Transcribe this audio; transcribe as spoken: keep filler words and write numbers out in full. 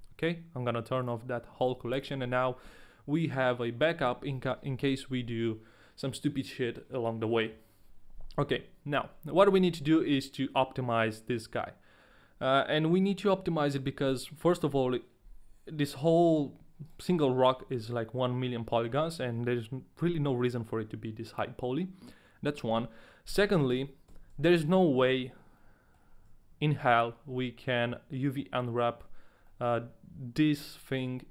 Okay, I'm gonna turn off that whole collection, and now we have a backup in, ca in case we do some stupid shit along the way. Okay, now what we need to do is to optimize this guy. Uh, and we need to optimize it because, first of all, it, this whole single rock is like one million polygons, and there's really no reason for it to be this high poly. That's one. Secondly, there is no way in hell we can U V unwrap uh, this thing